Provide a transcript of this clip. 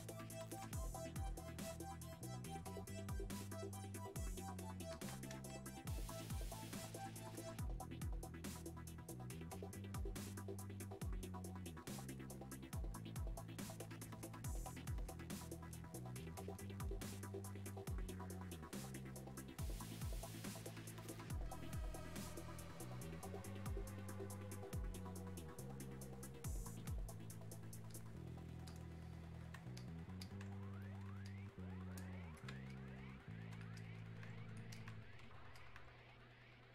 (no speech)